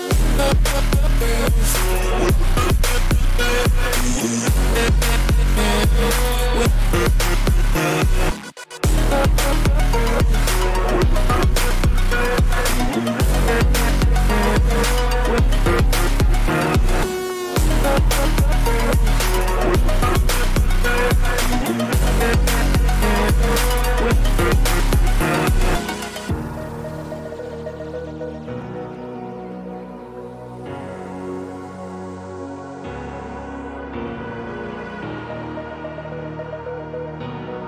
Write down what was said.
(no speech)